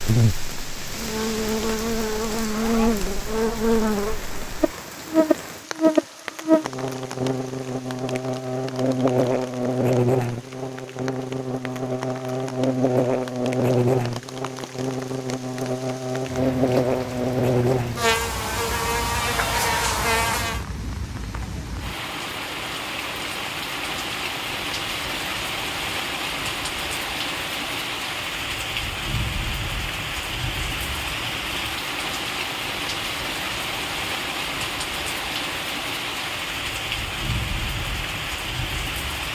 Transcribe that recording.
(no speech)